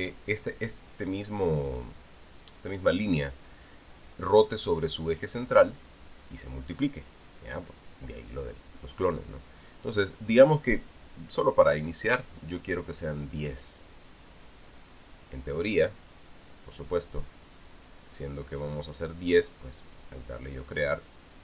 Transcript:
esta misma línea rote sobre su eje central y se multiplique. ¿Ya? De ahí lo de los clones, ¿no? Entonces, digamos que solo para iniciar yo quiero que sean 10. En teoría, por supuesto, siendo que vamos a hacer 10, pues al darle yo crear,